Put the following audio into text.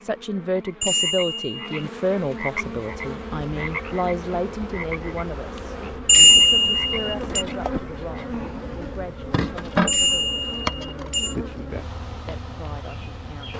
Such inverted possibility, the infernal possibility, I mean, lies latent in every one of us, and if we took to stir ourselves up to the right, we gradually come a possibility. That pride I should count